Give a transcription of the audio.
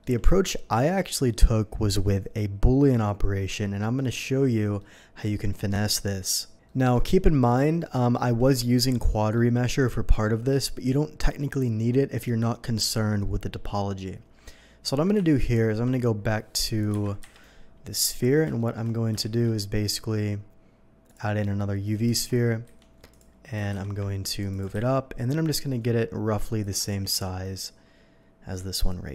The approach I actually took was with a Boolean operation, and I'm going to show you how you can finesse this. Now keep in mind, I was using quad remesher for part of this, but you don't technically need it if you're not concerned with the topology. So what I'm going to do here is I'm going to go back to the sphere, and what I'm going to do is basically add in another UV sphere, and I'm going to move it up, and then I'm just going to get it roughly the same size as this one right